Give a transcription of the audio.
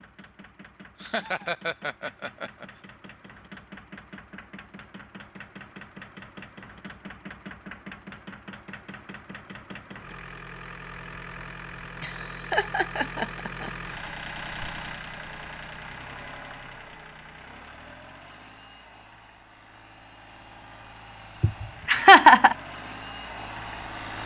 (no speech)